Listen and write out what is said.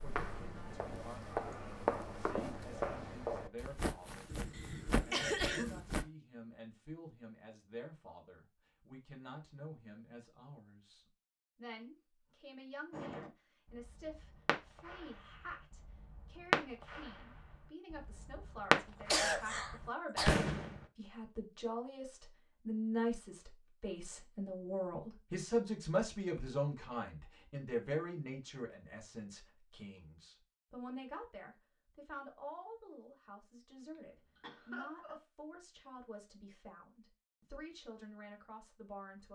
See him and feel him as their Father. We cannot know him as ours. Then came a young man in a stiff, frayed hat, carrying a cane, beating up the snowflowers with it past the flower bed. He had the jolliest, the nicest face in the world. His subjects must be of his own kind, in their very nature and essence, kings. But when they got there, they found all the little houses deserted. Not a forest child was to be found. 3 children ran across the barn to